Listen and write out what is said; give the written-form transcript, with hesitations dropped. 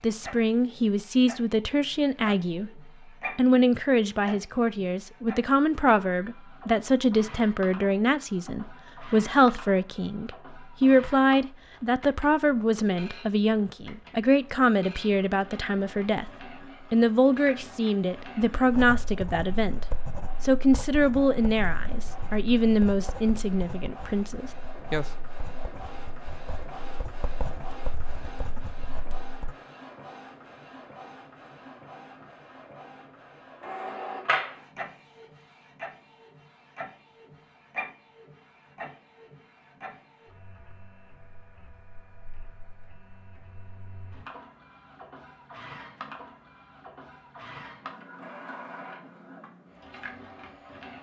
This spring he was seized with a tertian ague, and when encouraged by his courtiers with the common proverb that such a distemper during that season was health for a king, he replied that the proverb was meant of a young king. A great comet appeared about the time of her death, and the vulgar esteemed it the prognostic of that event. So considerable in their eyes are even the most insignificant princes. Yes.